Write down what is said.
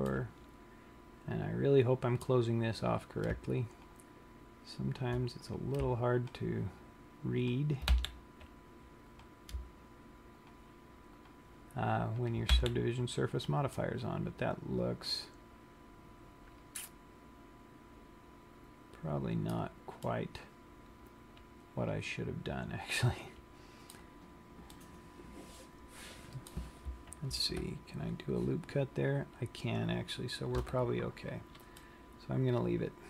And I really hope I'm closing this off correctly. Sometimes it's a little hard to read when your subdivision surface modifier is on, but that looks probably not quite what I should have done, actually. Let's see, can I do a loop cut there? I can actually, so we're probably okay. So I'm going to leave it.